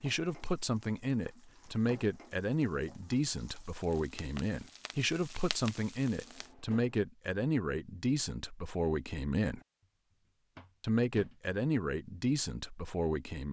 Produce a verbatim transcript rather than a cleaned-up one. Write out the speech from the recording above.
He should have put something in it to make it, at any rate, decent before we came in. He should have put something in it to make it, at any rate, decent before we came in. To make it, at any rate, decent before we came in.